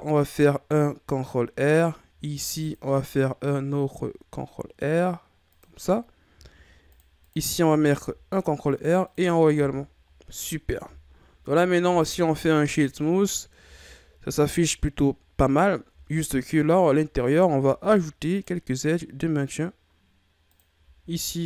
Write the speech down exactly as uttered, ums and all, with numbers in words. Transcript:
on va faire un contrôle R. Ici, on va faire un autre contrôle R. Comme ça. Ici, on va mettre un contrôle R et en haut également. Super. Voilà, maintenant, si on fait un Shield Smooth, ça s'affiche plutôt pas mal. Juste que là, à l'intérieur, on va ajouter quelques edges de maintien. Ici.